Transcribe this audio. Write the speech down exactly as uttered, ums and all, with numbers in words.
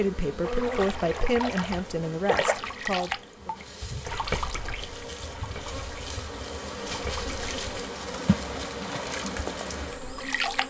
paper put forth by Pym and Hampden and the rest, called